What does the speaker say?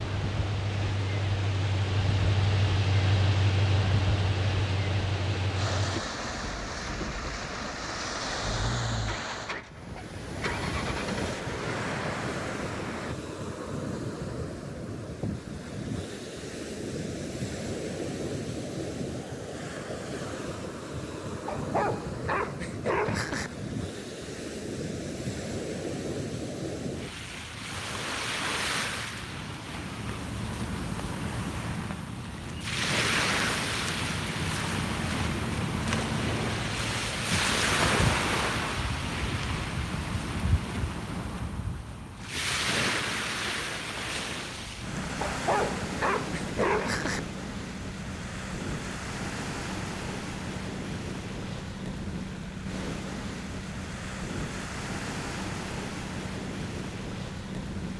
(no speech)